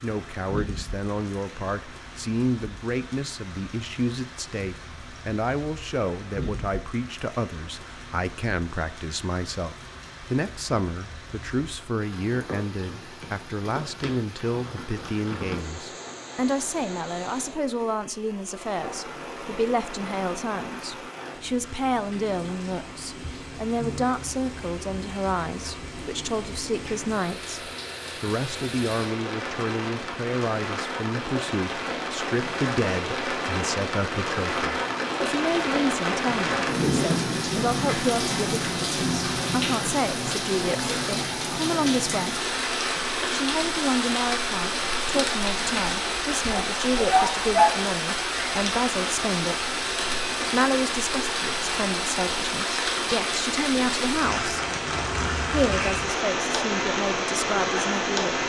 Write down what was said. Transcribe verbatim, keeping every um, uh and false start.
No cowardice then on your part, seeing the greatness of the issues at stake, and I will show that what I preach to others, I can practice myself. The next summer, the truce for a year ended, after lasting until the Pythian Games. And I say, Mallow, I suppose all Aunt Selina's affairs would be left in Hale's hands. She was pale and ill in looks, and there were dark circles under her eyes, which told of sleepless nights. The rest of the army, returning with Clearidas from the pursuit, stripped the dead and set up a trophy. If you know the reason, tell me, he said, and I'll help you out of your difficulties. I can't say, said Juliet quickly. Come along this way. She hurried along the narrow path, talking all the time. This meant that Juliet was to give up the money, and Basil to spend it. Mallow was disgusted with this friendly selfishness. Yes, she turned me out of the house. Here Basil's face assumed what may be described as an ugly look.